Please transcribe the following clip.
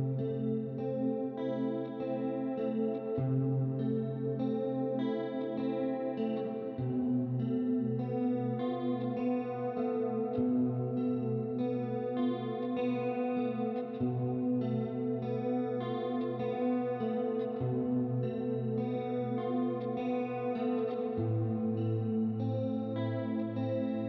(no speech)